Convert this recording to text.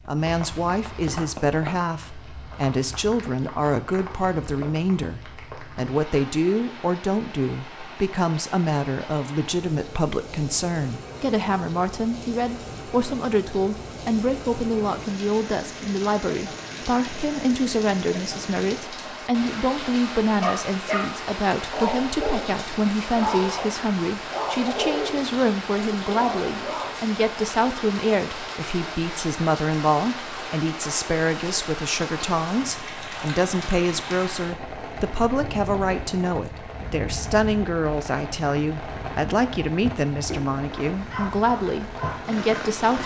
A man's wife is his better half, and his children are a good part of the remainder, and what they do or don't do becomes a matter of legitimate public concern. Get a hammer, Martin, he read, or some other tool, and break open the lock in the old desk in the library. Starve him into surrender, Mrs. Merritt, and don't leave bananas and seeds about for him to peck at when he fancies he's hungry. She'd change his room for him gladly, and get the south room aired. If he beats his mother-in-law, and eats asparagus with the sugar tongs, and doesn't pay his grocer, the public have a right to know it. They're stunning girls, I tell you. I'd like you to meet them, Mr. Montague. Gladly, and get the south